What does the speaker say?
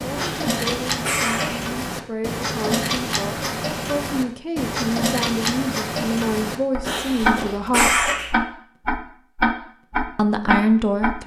Spray the concrete box. But from the cave came the sound of music and a man's voice singing to the heart. On the iron door